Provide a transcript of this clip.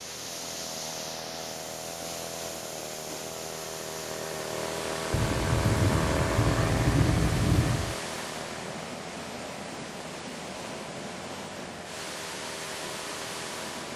(no speech)